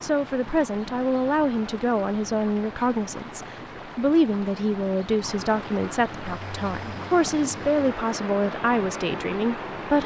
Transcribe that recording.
So for the present I will allow him to go on his own recognizance, believing that he will adduce his documents at the proper time. Of course, it is barely possible that I was daydreaming, but